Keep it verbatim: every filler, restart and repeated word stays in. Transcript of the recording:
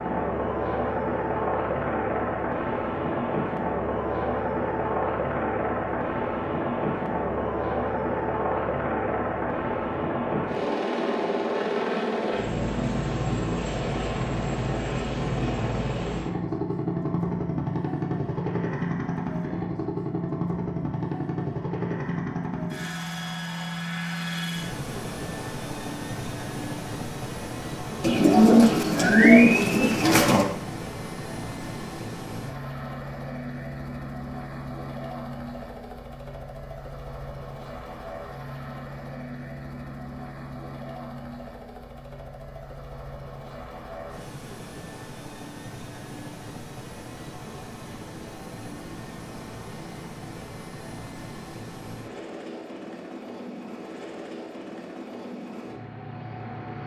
(no speech)